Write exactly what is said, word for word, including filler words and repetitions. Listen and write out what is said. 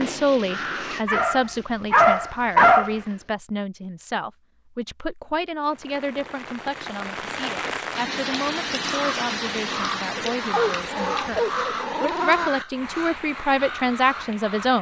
and solely, as it subsequently transpired, for reasons best known to himself, which put quite an altogether different complexion on the proceedings. After the moment before his observations about boyhood days in the church, worth recollecting two or three private transactions of his own